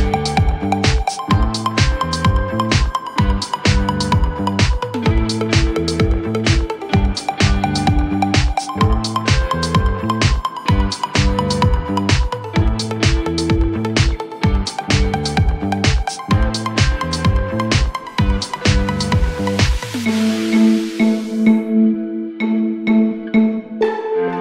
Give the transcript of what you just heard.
(no speech)